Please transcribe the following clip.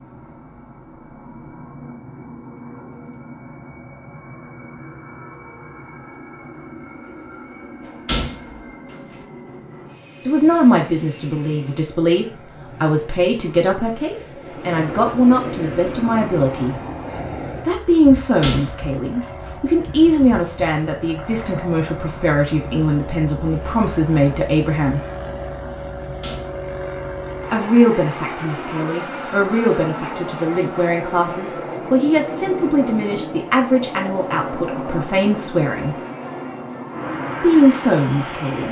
It was none of my business to believe or disbelieve. I was paid to get up her case, and I got one up to the best of my ability. That being so, Miss Cayley, you can easily understand that the existing commercial prosperity of England depends upon the promises made to Abraham. A real benefactor, Miss Cayley, a real benefactor to the lint-wearing classes, for he has sensibly diminished the average annual output of profane swearing. Being so, Miss Cayley,